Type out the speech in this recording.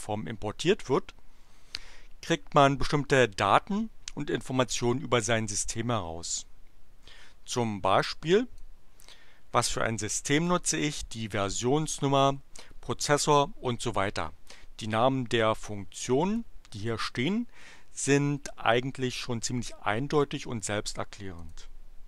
Plattform importiert wird, kriegt man bestimmte Daten und Informationen über sein System heraus. Zum Beispiel, was für ein System nutze ich, die Versionsnummer, Prozessor und so weiter. Die Namen der Funktionen, die hier stehen, sind eigentlich schon ziemlich eindeutig und selbsterklärend.